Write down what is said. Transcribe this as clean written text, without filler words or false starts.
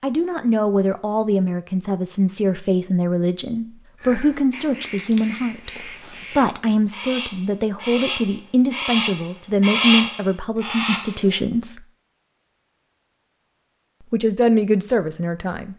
I do not know whether all the Americans have a sincere faith in their religion, for who can search the human heart? But I am certain that they hold it to be indispensable to the maintenance of republican institutions, which has done me good service in our time.